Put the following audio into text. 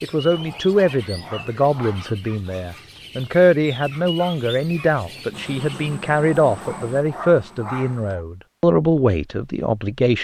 It was only too evident that the goblins had been there, and Curdie had no longer any doubt that she had been carried off at the very first of the inroad. The tolerable weight of the obligation